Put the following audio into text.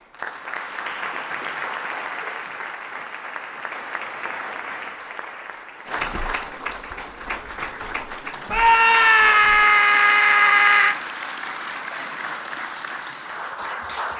(no speech)